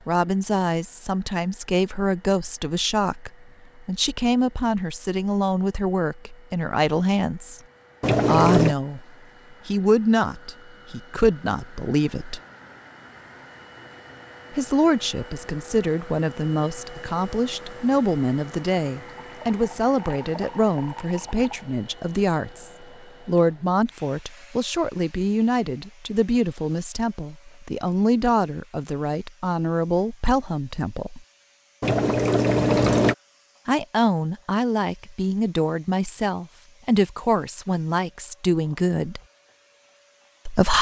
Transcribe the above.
Robin's eyes sometimes gave her a ghost of a shock when she came upon her sitting alone with her work in her idle hands. Ah, no! He would not, he could not believe it. His lordship is considered one of the most accomplished noblemen of the day, and was celebrated at Rome for his patronage of the arts. Lord Montfort will shortly be united to the beautiful Miss Temple, the only daughter of the Right Honourable Pelham Temple. I own I like being adored myself, and of course one likes doing good. Of